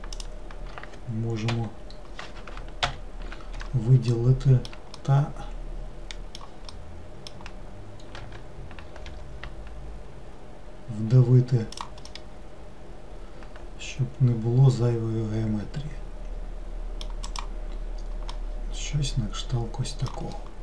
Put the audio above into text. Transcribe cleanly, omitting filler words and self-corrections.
можемо виділити та вдавити, щоб не було зайвої геометрії. Щось на кшталт ось такого.